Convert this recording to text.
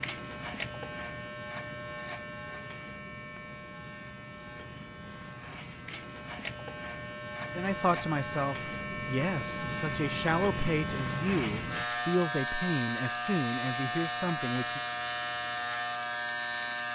Then I thought to myself, yes, such a shallow pate as you feels a pain as soon as he hears something which